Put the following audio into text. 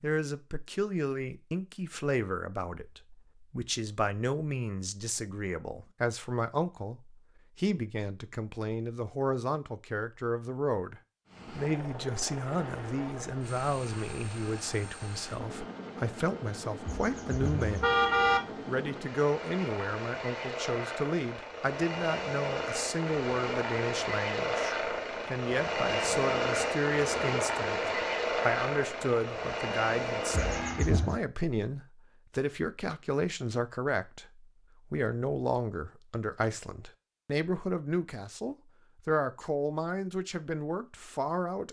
there is a peculiarly inky flavor about it, which is by no means disagreeable. As for my uncle, he began to complain of the horizontal character of the road. Lady Josiana these and thous me, he would say to himself. I felt myself quite a new man, ready to go anywhere my uncle chose to lead. I did not know a single word of the Danish language, and yet by a sort of mysterious instinct, I understood what the guide had said. It is my opinion that if your calculations are correct, we are no longer under Iceland. Neighborhood of Newcastle, there are coal mines which have been worked far out